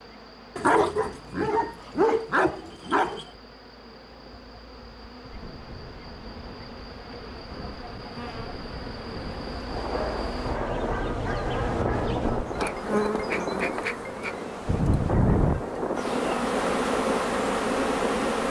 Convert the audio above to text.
(no speech)